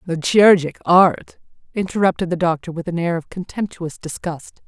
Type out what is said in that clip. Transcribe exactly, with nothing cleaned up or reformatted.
"The Georgic art," interrupted the doctor with an air of contemptuous disgust.